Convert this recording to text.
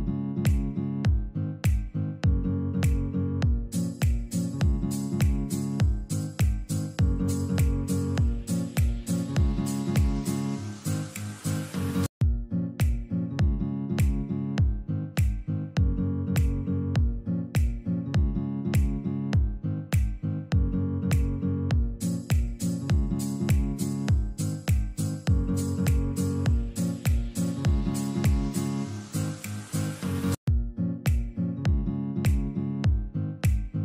(no speech)